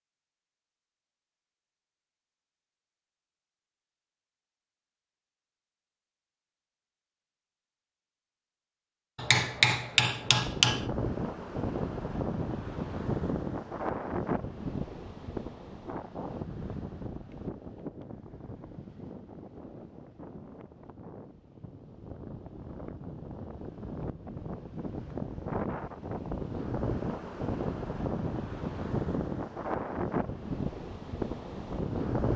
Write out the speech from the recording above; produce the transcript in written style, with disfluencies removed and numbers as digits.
(no speech)